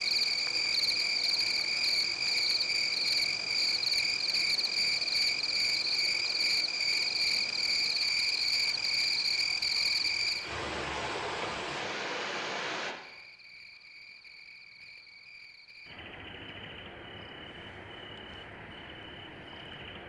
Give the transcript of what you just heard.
(no speech)